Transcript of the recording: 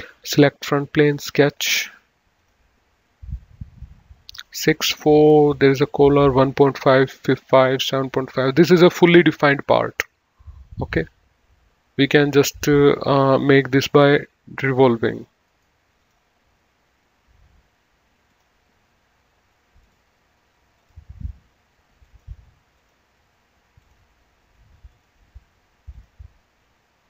Select front plane sketch. 6.4, there is a color 1.5, 5, 7.5. This is a fully defined part. Okay, we can just make this by revolving.